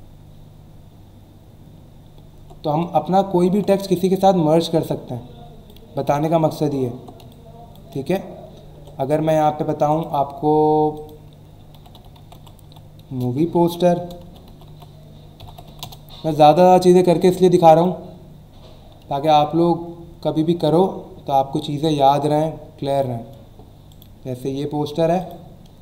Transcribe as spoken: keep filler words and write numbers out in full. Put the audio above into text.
तो हम अपना कोई भी टेक्स्ट किसी के साथ मर्ज कर सकते हैं, बताने का मकसद ये है, ठीक है। अगर मैं यहाँ पे बताऊँ आपको मूवी पोस्टर, मैं ज़्यादा चीज़ें करके इसलिए दिखा रहा हूँ ताकि आप लोग कभी भी करो तो आपको चीज़ें याद रहें, क्लियर रहें। जैसे ये पोस्टर है,